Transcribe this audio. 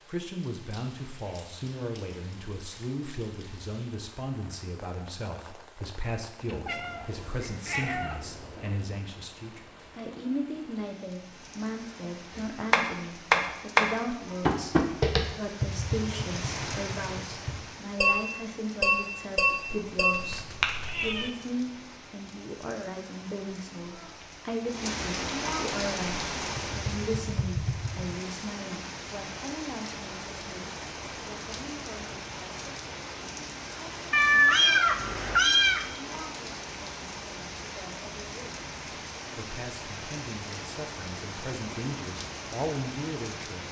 Christian was bound to fall sooner or later into a slough filled with his own despondency about himself, his past guilt, his present sinfulness, and his anxious future. I imitate neither Manfred nor Antony, but without words, protestations, or vows, my life has entwined itself with yours. You leave me, and you are right in doing so. I repeat it, you are right, but in losing me, I lose my life. What an announcement was this! Welcoming Thornton as successor, Antony entered the scene no longer as the instrument to God of the world. For past contendings and sufferings and present dangers, all endured, O church,